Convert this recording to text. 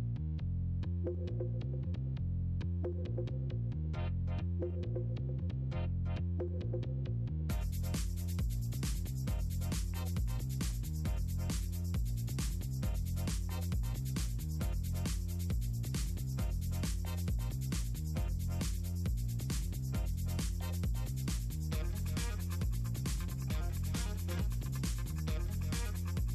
(no speech)